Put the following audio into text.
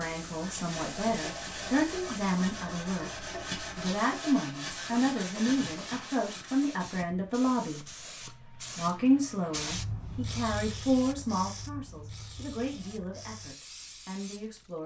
ankle somewhat better, learn to examine other work. But at the moment, another Venusian approached from the upper end of the lobby. Walking slowly, he carried 4 small parcels with a great deal of effort, and the explorer